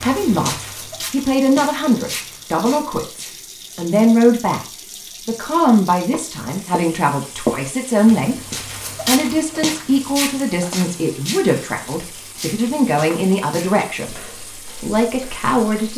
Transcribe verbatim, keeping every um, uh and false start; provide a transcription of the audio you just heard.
Having lost, he played another hundred, double or quits, and then rode back, the column by this time having travelled twice its own length, and a distance equal to the distance it would have travelled if it had been going in the other direction. Like a coward